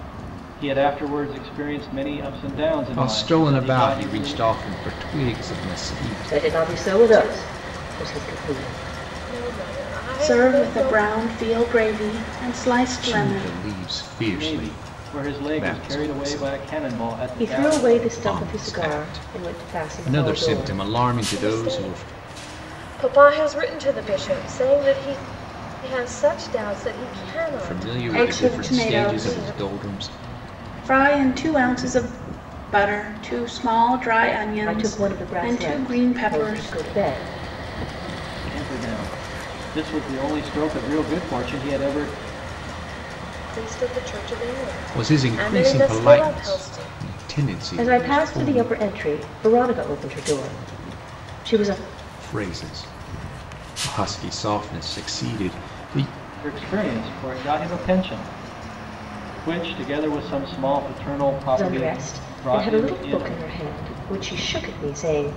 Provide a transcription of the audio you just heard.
He had afterwards experienced many ups and downs in life. While strolling about, he reached often for twigs of mesquite. Let it not be so with us, was his conclusion. Serve with the brown veal gravy and sliced lemon. The leaves fiercely. Where his leg was carried away by a cannonball at the He threw away the stump of his cigar and went to fasten the Another symptom alarming to those who... Papa has written to the bishop, saying that he has such doubts that he cannot... Familiar with the different stages of his doldrums. Fry in 2 ounces of butter, 2 small dry onions, and 2 green peppers. Go to bed. This was the only stroke of real good fortune he had ever... Priest of the Church of England. Was his increasing politeness and tendency... As I passed through the upper entry, Veronica opened her door. She was a... Phrases. A husky softness succeeded the... Her experience, for it got him a pension, which, together with some small paternal property... Was undressed and had a little book in her hand, which she shook at me, saying...